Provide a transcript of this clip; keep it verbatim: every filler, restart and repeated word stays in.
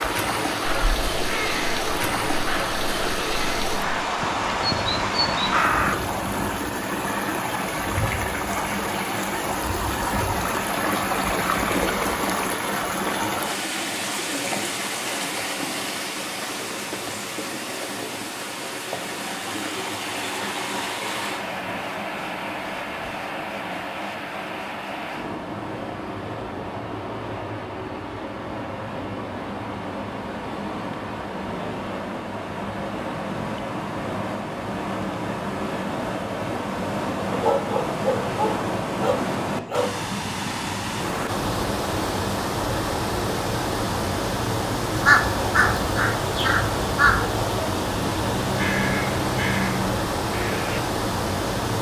(no speech)